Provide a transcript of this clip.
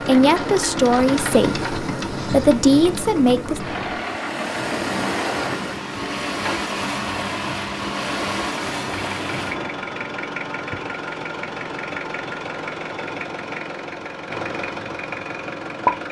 And yet the stories say that the deeds that make the